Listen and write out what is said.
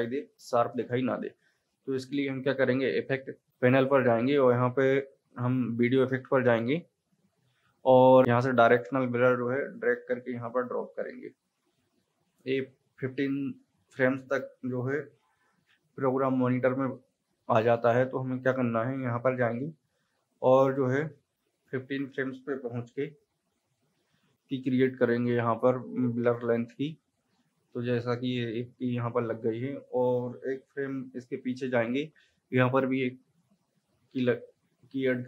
दे, sharp दिखाई ना दे। तो इसके लिए हम क्या करेंगे, इफेक्ट पैनल पर जाएंगे और यहाँ पे हम वीडियो इफेक्ट पर जाएंगे और यहाँ से डायरेक्शनल मिरर जो है ड्रैग करके यहाँ पर ड्रॉप करेंगे। ये 15 फ्रेम्स तक जो है प्रोग्राम मॉनिटर में आ जाता है। तो हमें क्या करना है, यहाँ पर जाएंगे और जो है 15 फ्रेम्स पे पहुँच के की क्रिएट करेंगे यहाँ पर ब्लर लेंथ की। तो जैसा कि एक की यहाँ पर लग गई है और एक फ्रेम इसके पीछे जाएंगे, यहाँ पर भी एक की ऐड